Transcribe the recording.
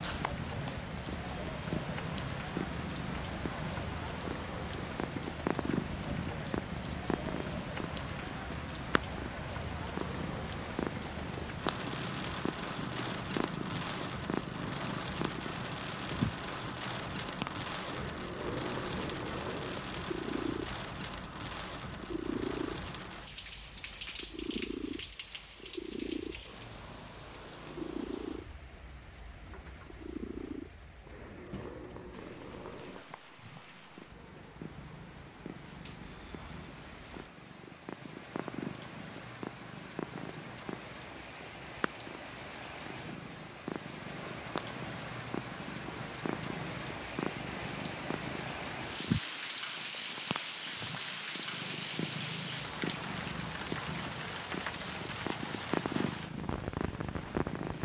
(no speech)